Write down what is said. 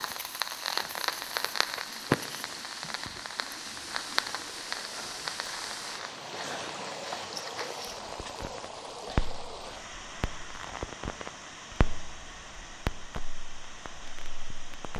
(no speech)